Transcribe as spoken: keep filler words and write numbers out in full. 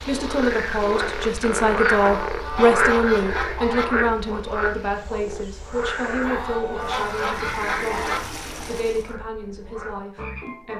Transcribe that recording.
Mister Tulliver paused just inside the door, resting on Luke and looking round him at all the bad places, which for him were filled with the shadows of the past life, the daily companions of his life.